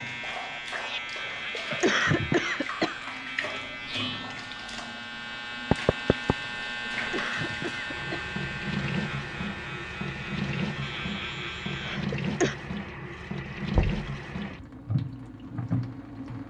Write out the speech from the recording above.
(no speech)